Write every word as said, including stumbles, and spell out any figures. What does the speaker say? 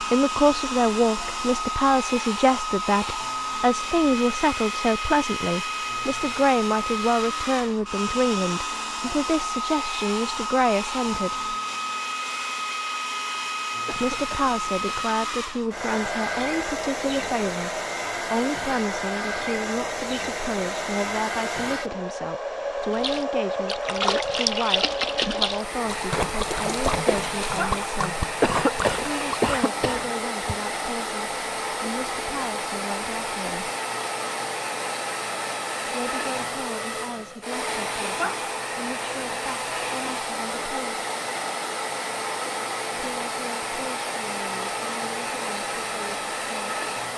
In the course of their walk, Mister Palliser suggested that, as things were settled so pleasantly, Mister Grey might as well return with them to England, and to this suggestion Mister Grey assented. Mister Palliser declared that he would grant her any particular favour, only promising that he was not to be supposed to have thereby committed himself to any engagement under which his wife should have authority to take any exertion upon herself. He was still further went without pausing, and Mister Palliser went after him. Lady Glencoe and Alice had left their places, and had showed back the letter on the page. There was no page for me, and I was allowed to go to the